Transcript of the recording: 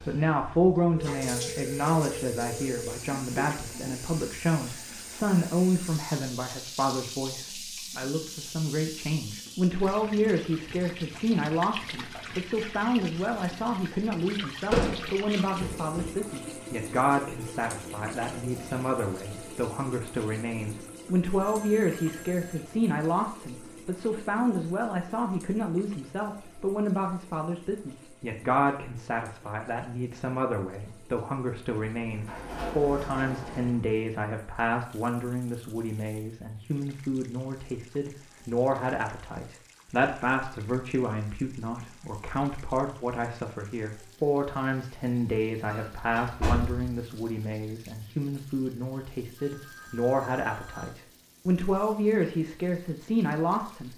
But now, full-grown to man, acknowledged as I hear by John the Baptist, and in public shown, Son only from heaven by his Father's voice, I looked for some great change. When 12 years he scarce had seen, I lost him, but so found as well I saw he could not lose himself, but went about his Father's business. Yet God can satisfy that need some other way, though hunger still remains. When 12 years he scarce had seen, I lost him, but so found as well I saw he could not lose himself, but went about his Father's business. Yet God can satisfy that need some other way, though hunger still remains. 4 times 10 days I have passed wandering this woody maze, and human food nor tasted, nor had appetite. That fast to virtue I impute not, or count part of what I suffer here. 4 times 10 days I have passed wandering this woody maze, and human food nor tasted, nor had appetite. When 12 years he scarce had seen, I lost him,